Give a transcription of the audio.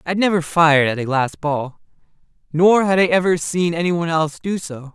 I'd never fired at a glass ball, nor had I ever seen anyone else do so.